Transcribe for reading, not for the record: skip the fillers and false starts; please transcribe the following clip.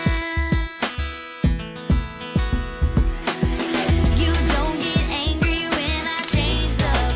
(no speech)